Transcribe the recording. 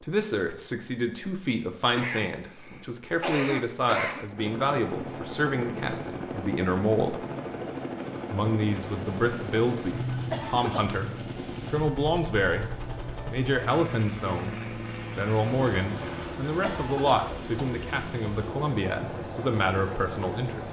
To this earth succeeded 2 feet of fine sand, which was carefully laid aside as being valuable for serving the casting of the inner mold. Among these was the brisk Bilsby, Tom Hunter, Colonel Blomsbury, Major Elphinstone, General Morgan, and the rest of the lot to whom the casting of the Columbiad was a matter of personal interest.